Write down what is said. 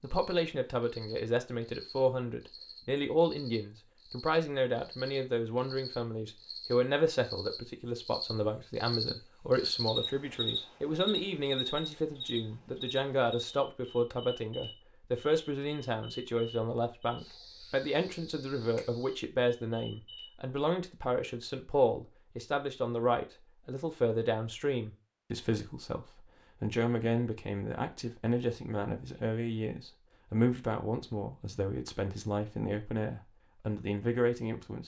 The population of Tabatinga is estimated at 400, nearly all Indians, comprising no doubt many of those wandering families who were never settled at particular spots on the banks of the Amazon or its smaller tributaries. It was on the evening of the 25th of June that the jangada stopped before Tabatinga, the first Brazilian town situated on the left bank, at the entrance of the river of which it bears the name, and belonging to the parish of St. Paul, established on the right, a little further downstream. His physical self, and Joam again became the active, energetic man of his earlier years, and moved about once more as though he had spent his life in the open air, under the invigorating influence